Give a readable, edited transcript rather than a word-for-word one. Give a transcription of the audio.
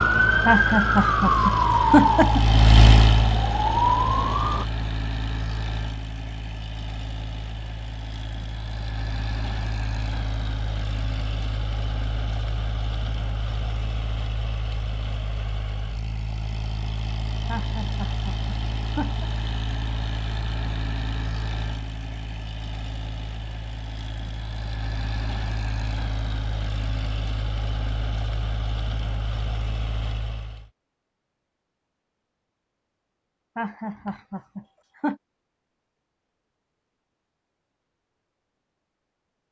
(no speech)